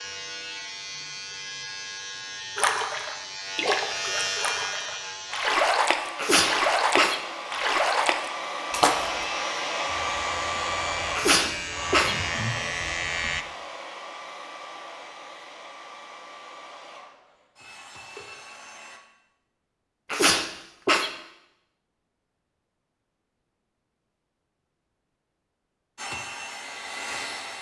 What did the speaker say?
(no speech)